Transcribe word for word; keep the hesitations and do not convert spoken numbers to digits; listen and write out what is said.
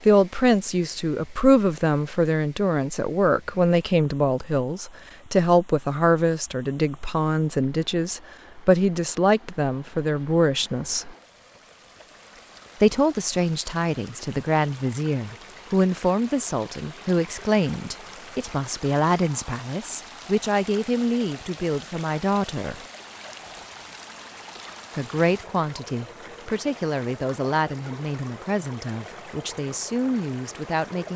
The old prince used to approve of them for their endurance at work when they came to Bald Hills, to help with the harvest or to dig ponds and ditches, but he disliked them for their boorishness. They told the strange tidings to the Grand Vizier, who informed the Sultan, who exclaimed, "It must be Aladdin's palace, which I gave him leave to build for my daughter." A great quantity, particularly those Aladdin had made him a present of, which they soon used without making